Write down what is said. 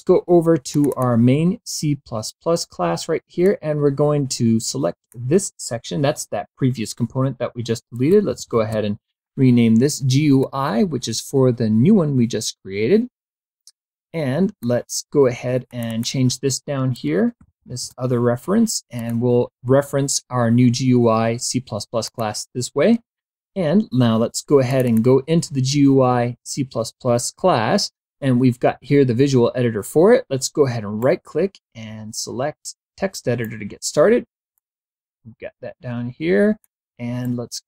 go over to our main C++ class right here, and we're going to select this section. That's that previous component that we just deleted. Let's go ahead and rename this GUI, which is for the new one we just created. And let's go ahead and change this down here, this other reference, and we'll reference our new GUI C++ class this way. And now let's go ahead and go into the GUI C++ class. And we've got here the visual editor for it. Let's go ahead and right click and select text editor to get started. We've got that down here. And let's